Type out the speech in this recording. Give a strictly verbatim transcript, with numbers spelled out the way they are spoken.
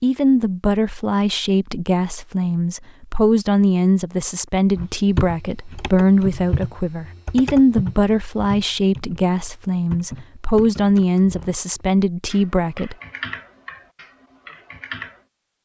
Even the butterfly-shaped gas flames posed on the ends of the suspended T-bracket burned without a quiver. Even the butterfly-shaped gas flames posed on the ends of the suspended T-bracket